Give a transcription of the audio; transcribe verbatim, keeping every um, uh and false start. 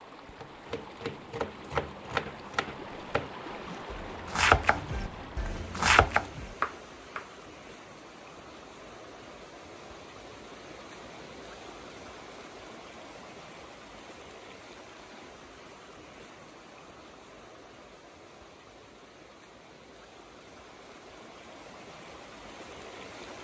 (no speech)